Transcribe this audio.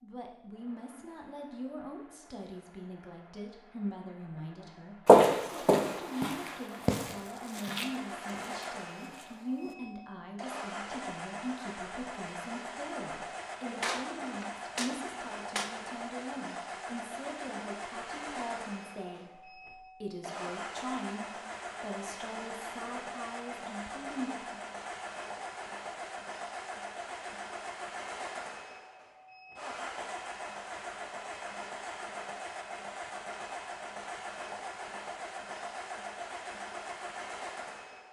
But we must not let your own studies be neglected, her mother reminded her. You and I will study together and keep up with Grace and Sarah. In the 30 minutes, Mrs. Carter returned alone, and Sylvia would catch a call and say, "It is worth trying," but Estralla's sad eyes and pleading